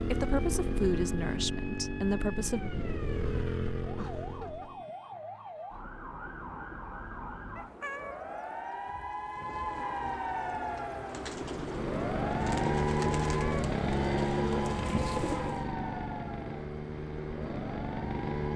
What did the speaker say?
If the purpose of food is nourishment, and the purpose of